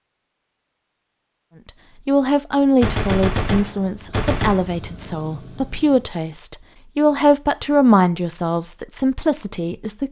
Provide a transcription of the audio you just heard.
You will have only to follow the influence of an elevated soul, a pure taste. You will have but to remind yourselves that simplicity is the